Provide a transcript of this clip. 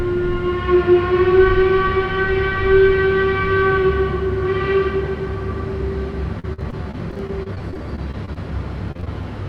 (no speech)